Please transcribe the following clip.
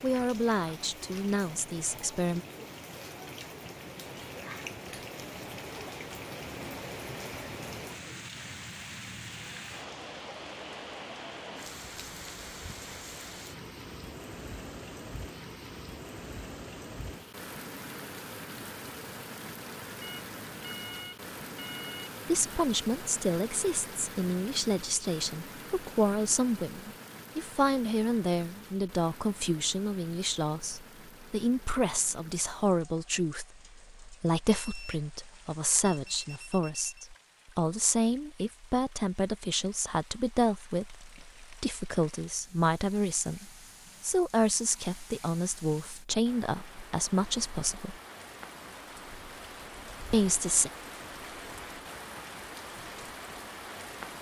We are obliged to renounce these experiments. This punishment still exists in English legislation for quarrelsome women. You find here and there, in the dark confusion of English laws, the impress of this horrible truth, like the footprint of a savage in a forest. All the same, if bad-tempered officials had to be dealt with, difficulties might have arisen. So Ursus kept the honest wolf chained up as much as possible. Means to say,